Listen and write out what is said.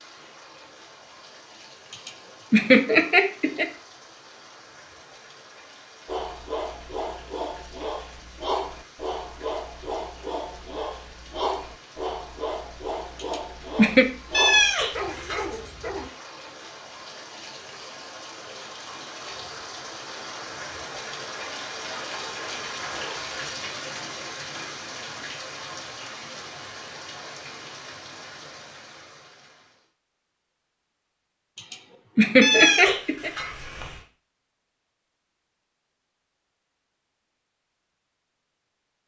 (no speech)